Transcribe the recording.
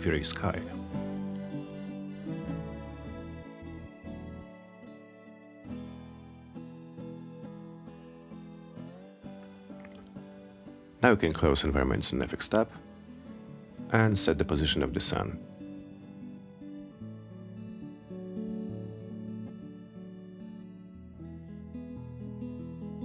Fury Sky. Now we can close Environments in FX tab and set the position of the sun.